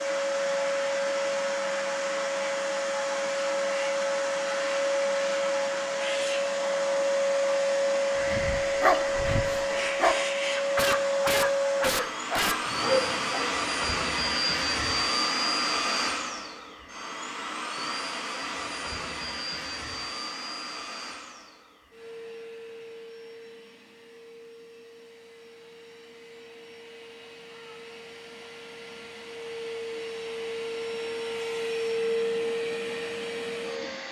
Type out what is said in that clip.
(no speech)